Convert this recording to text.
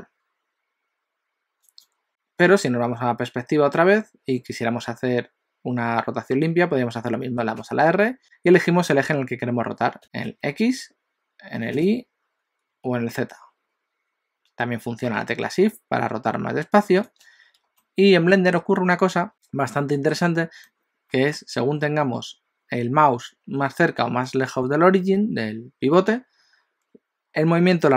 Pero si nos vamos a la perspectiva otra vez y quisiéramos hacer una rotación limpia, podríamos hacer lo mismo. Le damos a la R y elegimos el eje en el que queremos rotar, en el X, en el Y o en el Z. También funciona la tecla Shift para rotar más despacio. Y en Blender ocurre una cosa bastante interesante, que es, según tengamos el mouse más cerca o más lejos del origin, del pivote, el movimiento